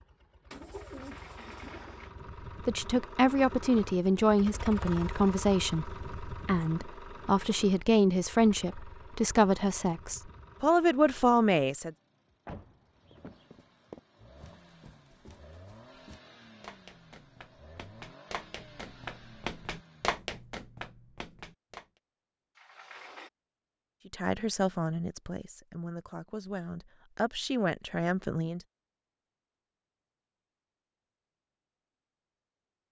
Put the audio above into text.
that she took every opportunity of enjoying his company and conversation, and, after she had gained his friendship, discovered her sex. "Fall of it what fall may," said. She tied herself on in its place, and when the clock was wound, up she went triumphantly into